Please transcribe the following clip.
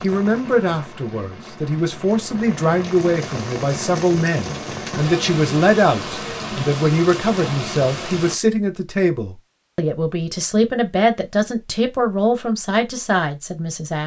He remembered afterwards that he was forcibly dragged away from her by several men, and that she was led out, and that when he recovered himself he was sitting at the table. "It will be to sleep in a bed that doesn't tip or roll from side to side," said Mrs.